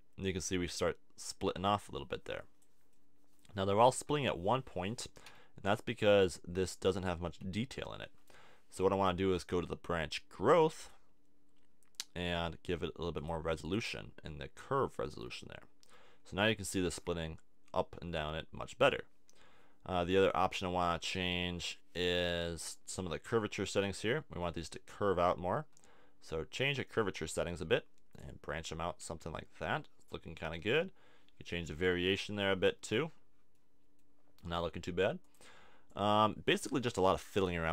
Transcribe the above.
And you can see we start splitting off a little bit there. Now they're all splitting at one point, and that's because this doesn't have much detail in it. So what I want to do is go to the branch growth and give it a little bit more resolution in the curve resolution there. So now you can see the splitting up and down it much better. The other option I want to change is some of the curvature settings here. We want these to curve out more. So change the curvature settings a bit and branch them out something like that. It's looking kind of good. You can change the variation there a bit too. Not looking too bad. Basically just a lot of fiddling around